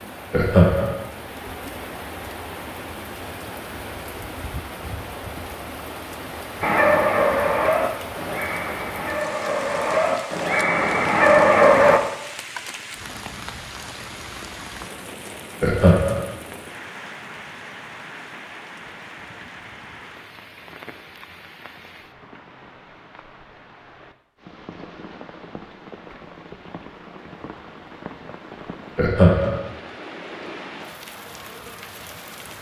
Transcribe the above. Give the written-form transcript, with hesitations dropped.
(no speech)